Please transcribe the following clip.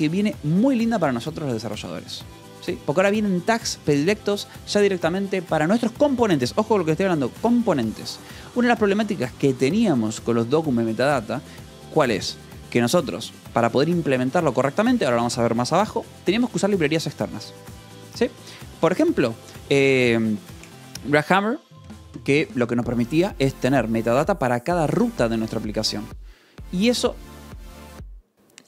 que viene muy linda para nosotros los desarrolladores. ¿Sí? Porque ahora vienen tags predilectos ya directamente para nuestros componentes. Ojo con lo que estoy hablando, componentes. Una de las problemáticas que teníamos con los documents metadata, ¿cuál es? Que nosotros, para poder implementarlo correctamente, ahora lo vamos a ver más abajo, teníamos que usar librerías externas. ¿Sí? Por ejemplo, Grafhammer, que lo que nos permitía es tener metadata para cada ruta de nuestra aplicación. Y eso